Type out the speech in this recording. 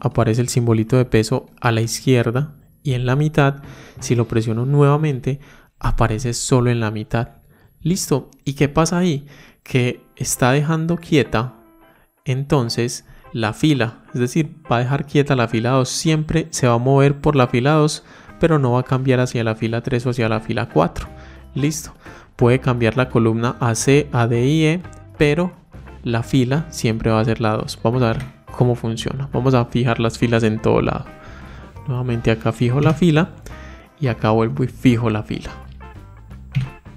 aparece el simbolito de peso a la izquierda y en la mitad, si lo presiono nuevamente, aparece solo en la mitad. ¿Listo? ¿Y qué pasa ahí? Que está dejando quieta entonces la fila, es decir, va a dejar quieta la fila 2, siempre se va a mover por la fila 2, pero no va a cambiar hacia la fila 3 o hacia la fila 4. Listo, puede cambiar la columna a C, A, D y E, pero la fila siempre va a ser la 2. Vamos a ver cómo funciona. Vamos a fijar las filas en todo lado. Nuevamente acá fijo la fila y acá vuelvo y fijo la fila.